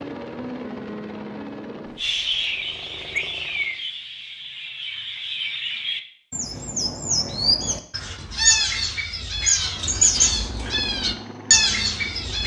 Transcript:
(no speech)